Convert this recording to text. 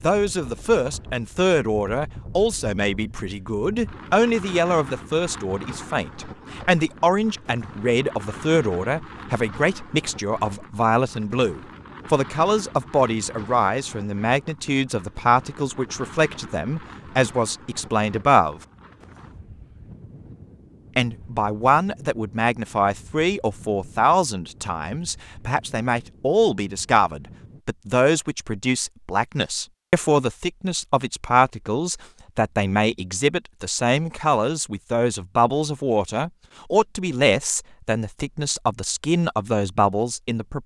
Those of the first and third order also may be pretty good, only the yellow of the first order is faint, and the orange and red of the third order have a great mixture of violet and blue. For the colours of bodies arise from the magnitudes of the particles which reflect them, as was explained above. And by one that would magnify 3,000 or 4,000 times, perhaps they might all be discovered, but those which produce blackness. Therefore the thickness of its particles, that they may exhibit the same colours with those of bubbles of water, ought to be less than the thickness of the skin of those bubbles in the proportion